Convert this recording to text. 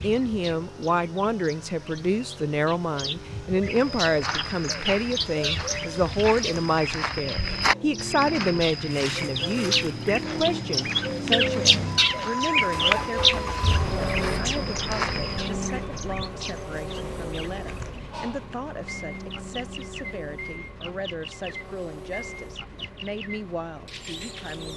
In him, wide wanderings have produced the narrow mind, and an empire has become as petty a thing as the hoard in a miser's garret. He excited the imagination of youth with deft questions, such as remembering what their place was. I had the prospect of a second long separation from Yoletta, and the thought of such excessive severity, or rather of such cruel injustice, made me wild. Do you kindly